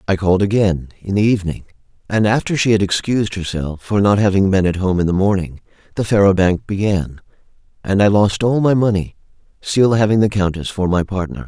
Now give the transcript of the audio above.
I called again in the evening, and after she had excused herself for not having been at home in the morning, the faro bank began, and I lost all my money, still having the Countess for my partner.